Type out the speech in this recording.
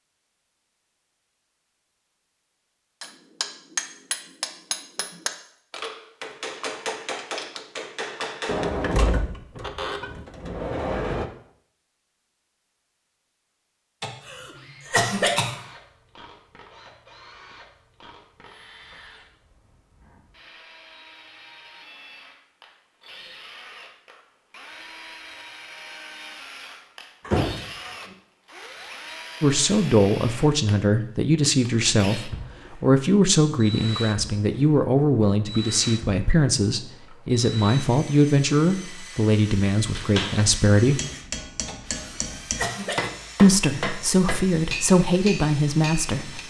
You were so dull a fortune hunter that you deceived yourself, or if you were so greedy and grasping that you were overwilling to be deceived by appearances, is it my fault, you adventurer? The lady demands with great asperity. Mr. so feared, so hated by his master,